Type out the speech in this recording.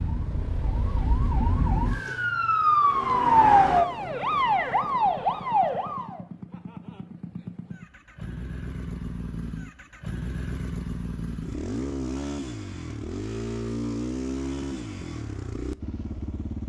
(no speech)